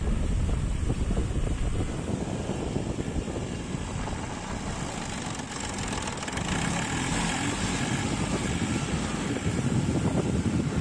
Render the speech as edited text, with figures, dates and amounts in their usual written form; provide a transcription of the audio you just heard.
(no speech)